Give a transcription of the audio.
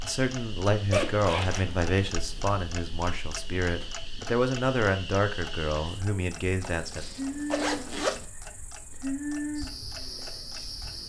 A certain light-haired girl had made Vivacious spawn in his martial spirit, but there was another and darker girl whom he had gazed at.